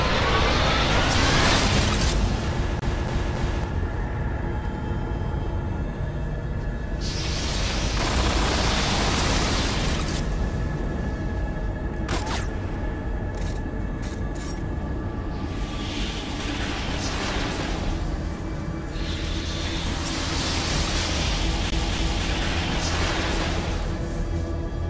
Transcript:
(no speech)